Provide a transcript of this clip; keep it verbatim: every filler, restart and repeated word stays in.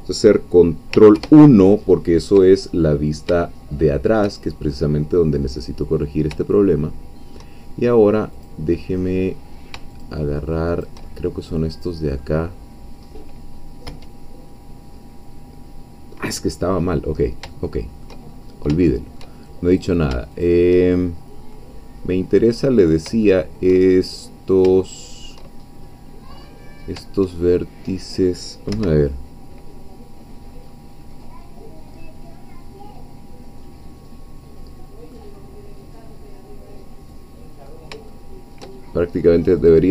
hacer control uno porque eso es la vista de atrás, que es precisamente donde necesito corregir este problema. Y ahora déjeme agarrar, creo que son estos de acá. Ah, es que estaba mal. Ok, ok, olvídenlo, no he dicho nada. eh, me interesa, le decía, estos estos vértices. Vamos a ver. Prácticamente debería